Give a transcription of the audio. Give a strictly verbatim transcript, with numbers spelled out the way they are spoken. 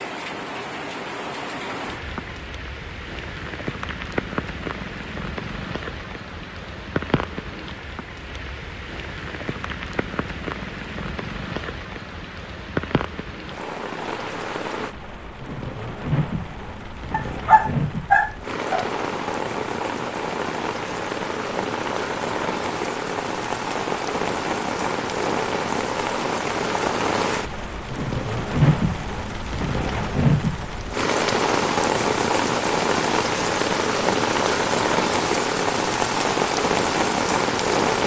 (no speech)